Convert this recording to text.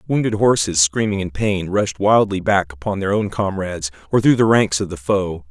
Wounded horses screaming in pain rushed wildly back upon their own comrades or through the ranks of the foe.